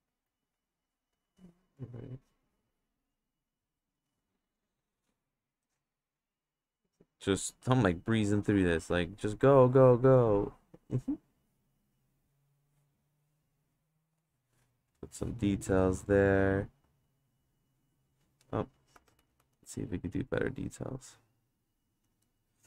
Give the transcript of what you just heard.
Just, I'm like breezing through this, like, just go, go, go. Put some details there. Oh, let's see if we can do better details.